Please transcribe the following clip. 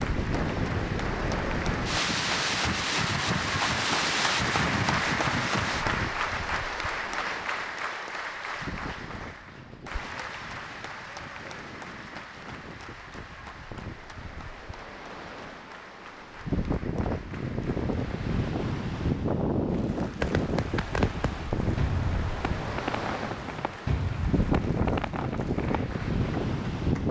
(no speech)